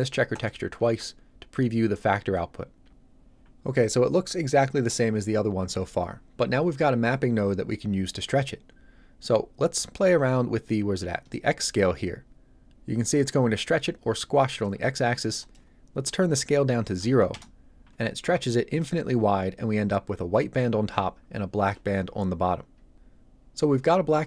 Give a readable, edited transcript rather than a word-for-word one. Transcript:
this checker texture twice to preview the factor output. Okay, so it looks exactly the same as the other one so far, but now we've got a mapping node that we can use to stretch it. So let's play around with the, where's it at? The X scale here. You can see it's going to stretch it or squash it on the X axis. Let's turn the scale down to 0, and it stretches it infinitely wide, and we end up with a white band on top and a black band on the bottom. So we've got a black